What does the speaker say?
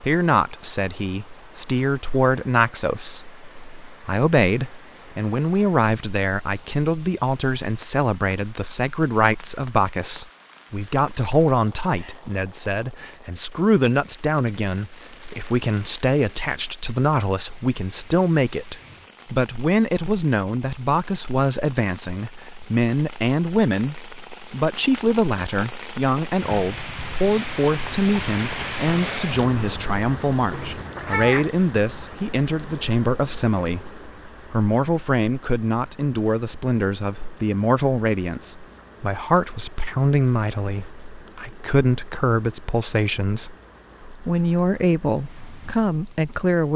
"Fear not," said he, "steer toward Naxos." I obeyed, and when we arrived there I kindled the altars and celebrated the sacred rites of Bacchus. "We've got to hold on tight," Ned said, "and screw the nuts down again. If we can stay attached to the Nautilus, we can still make it." But when it was known that Bacchus was advancing, men and women, but chiefly the latter, young and old, poured forth to meet him and to join his triumphal march. Arrayed in this, he entered the chamber of Semele. Her mortal frame could not endure the splendors of the immortal radiance. My heart was pounding mightily. I couldn't curb its pulsations. "When you're able, come and clear away